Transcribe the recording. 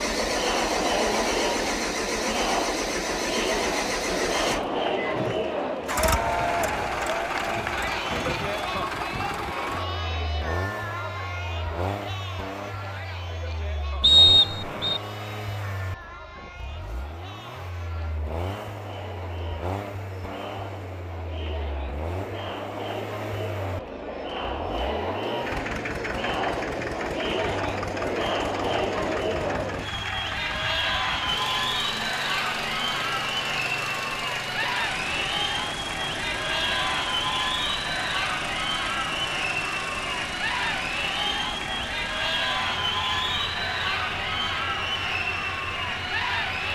(no speech)